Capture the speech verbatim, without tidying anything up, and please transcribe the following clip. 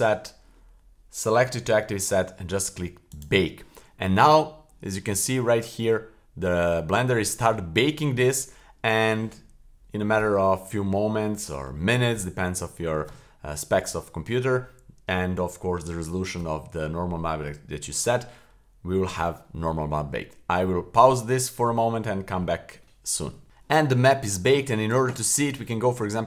set, select it to activate set, and just click bake. And now, as you can see right here, the Blender is started baking this, and in a matter of few moments or minutes, depends of your uh, specs of computer, and of course the resolution of the normal map that you set, we will have normal map baked. I will pause this for a moment and come back soon. And the map is baked, and in order to see it, we can go, for example,